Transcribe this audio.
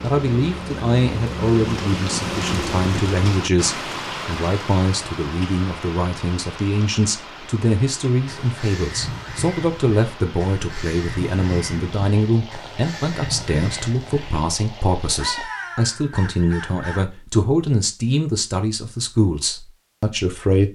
but I believe that I had already given sufficient time to languages, and likewise to the reading of the writings of the ancients, to their histories and fables. So the doctor left the boy to play with the animals in the dining room and went upstairs to look for passing porpoises. I still continued, however, to hold in esteem the studies of the schools. Much afraid